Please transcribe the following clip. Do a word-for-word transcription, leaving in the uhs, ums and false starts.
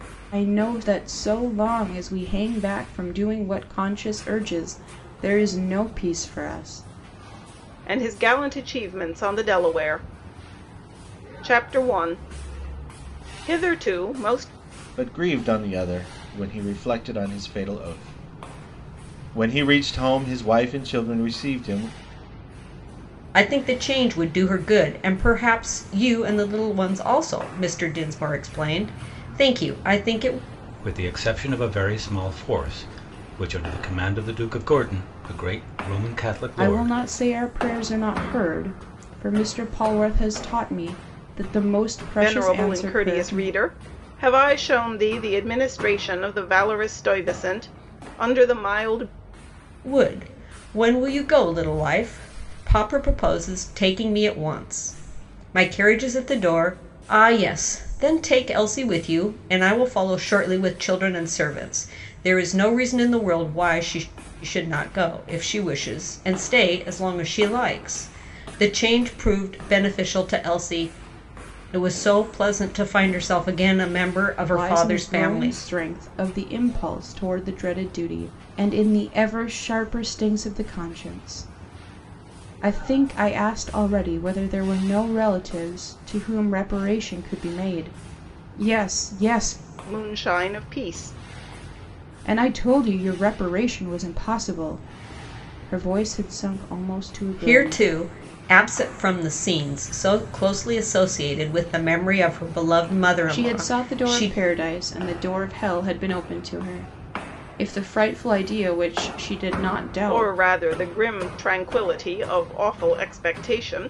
I know that so long as we hang back from doing what conscience urges, there is no peace for us. And his gallant achievements on the Delaware. Chapter one. Hitherto most... but grieved on the other, when he reflected on his fatal oath. When he reached home, his wife and children received him. I think the change would do her good, and perhaps you and the little ones also, Mister Dinsmore explained. Thank you. I think it... With the exception of a very small force, which under the command of the Duke of Gordon, a great Roman Catholic lord... I will not say our prayers are not heard, for Mister Polwarth has taught me that the most precious Venerable and courteous prayer... reader, have I shown thee the administration of the valorous Stuyvesant, under the mild... Wood. When will you go, little wife? Papa proposes taking me at once. My carriage is at the door. Ah, yes. Then take Elsie with you, and I will follow shortly with children and servants. There is no reason in the world why she sh should not go, if she wishes, and stay as long as she likes. The change proved beneficial to Elsie. It was so pleasant to find herself again a member of her father's family. The strength of the impulse toward the dreaded duty, and in the ever sharper stings of the conscience. I think I asked already whether there were no relatives to whom reparation could be made. Yes, yes. Moonshine of peace. And I told you your reparation was impossible. Her voice had sunk almost to a groan. Here, too, absent from the scenes so closely associated with the memory of her beloved mother-in-law. She had sought the door she... of paradise, and the door of hell had been opened to her. If the frightful idea which she did not doubt, or rather the grim tranquillity of awful expectation,